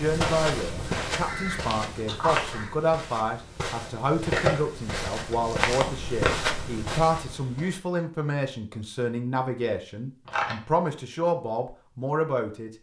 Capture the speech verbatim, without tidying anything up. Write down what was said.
Journey by rail, Captain Spark gave Bob some good advice as to how to conduct himself while aboard the ship. He imparted some useful information concerning navigation and promised to show Bob more about it